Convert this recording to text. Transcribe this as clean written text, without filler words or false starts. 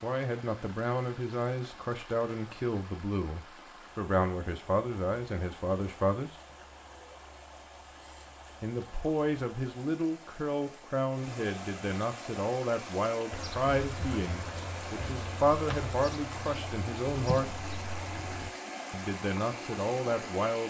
Why had not the brown of his eyes crushed out and killed the blue? For brown were his father's eyes and his father's father's. In the poise of his little curl-crowned head did there not sit all that wild pride of being which his father had hardly crushed in his own heart? Did there not sit all that wild